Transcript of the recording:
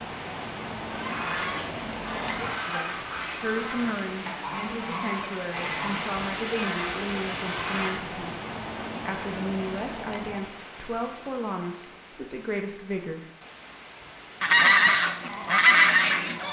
Hurricane Marie entered the sanctuary and saw like a baby leaning against the mantelpiece. After the minuet, I danced 12 furlongs with the greatest vigor.